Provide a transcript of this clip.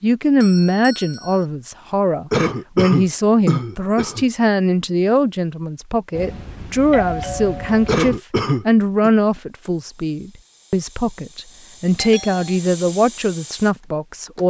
You can imagine Oliver's horror when he saw him thrust his hand into the old gentleman's pocket, draw out a silk handkerchief, and run off at full speed his pocket and take out either the watch or the snuff-box or